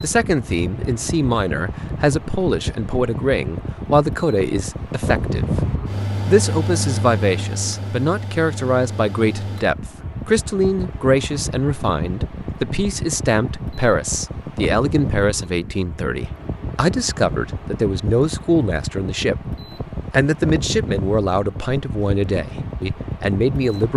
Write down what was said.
The second theme, in C minor, has a Polish and poetic ring, while the coda is effective. This opus is vivacious, but not characterized by great depth. Crystalline, gracious, and refined, the piece is stamped Paris, the elegant Paris of 1830. I discovered that there was no schoolmaster in the ship, and that the midshipmen were allowed a pint of wine a day, and made me a liberal